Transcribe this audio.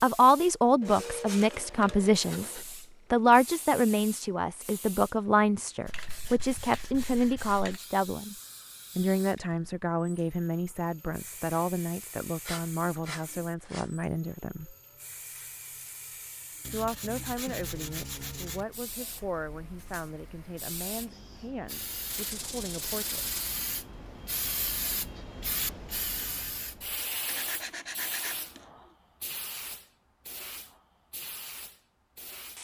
Of all these old books of mixed compositions, the largest that remains to us is the Book of Leinster, which is kept in Trinity College, Dublin. And during that time Sir Gawain gave him many sad brunts, that all the knights that looked on marvelled how Sir Lancelot might endure them. He lost no time in opening it, for what was his horror when he found that it contained a man's hand, which was holding a portrait.